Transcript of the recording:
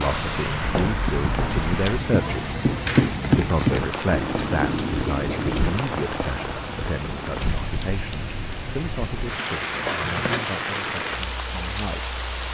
philosophy do still continue their researches, because they reflect that, besides the immediate pleasure attending such an occupation, philosophical thought on life.